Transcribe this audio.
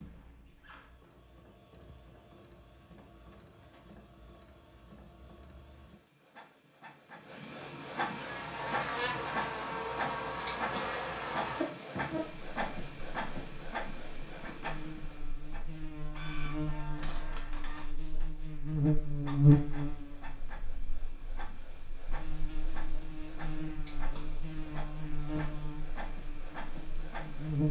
(no speech)